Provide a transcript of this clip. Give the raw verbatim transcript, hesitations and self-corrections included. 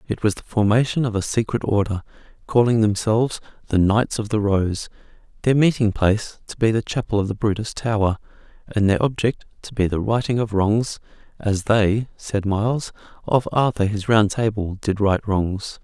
It was the formation of a secret order, calling themselves the Knights of the Rose, their meeting place to be the chapel of the Brutus Tower, and their object to be the righting of wrongs, as they, said Miles, of Arthur his Round Table did right wrongs.